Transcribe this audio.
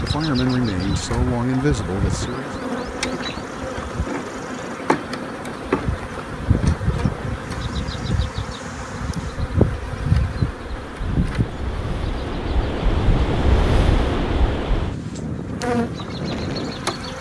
The fireman remained so long invisible that Sirius...